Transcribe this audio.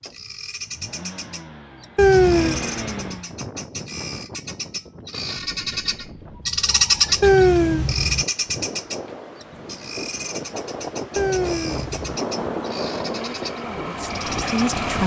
Please try